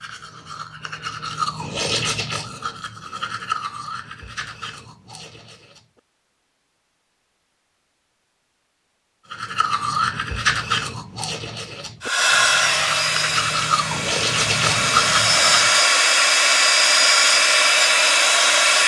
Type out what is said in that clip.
(no speech)